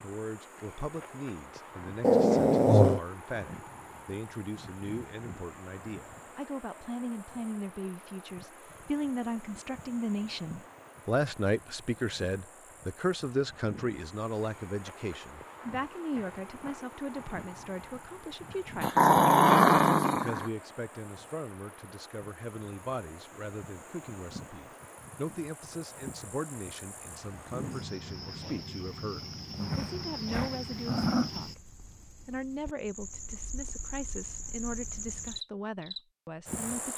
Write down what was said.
The words "or public needs" in the next sentence are emphatic. They introduce a new and important idea. I go about planning their baby futures, feeling that I'm constructing the nation. Last night, the speaker said, "The curse of this country is not a lack of education." Back in New York, I took myself to a department store to accomplish a few trifles. Because we expect an astronomer to discover heavenly bodies rather than cooking recipes. Note the emphasis and subordination in some conversation or speech you have heard. They seem to have no residue of small talk, and are never able to dismiss a crisis in order to discuss the weather. And with the